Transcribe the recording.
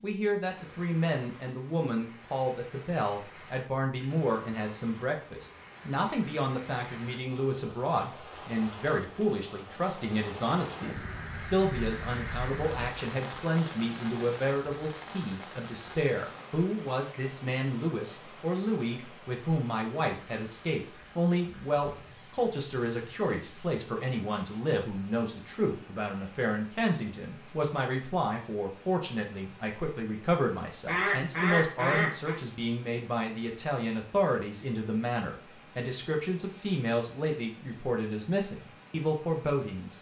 We hear that the 3 men and the woman called at the Bell at Barnby Moor and had some breakfast. Nothing beyond the fact of meeting Louis abroad, and very foolishly trusting in his honesty. Sylvia's unaccountable action had plunged me into a veritable sea of despair. Who was this man Louis, or Louis, with whom my wife had escaped? Only, well, Colchester is a curious place for anyone to live who knows the truth about an affair in Kensington, was my reply, for fortunately I quickly recovered myself. Hence the most ardent searches being made by the Italian authorities into the matter, and descriptions of females lately reported as missing. Evil forebodings